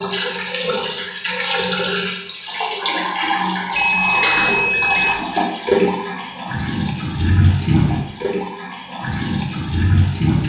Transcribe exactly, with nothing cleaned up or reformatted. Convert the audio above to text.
(no speech)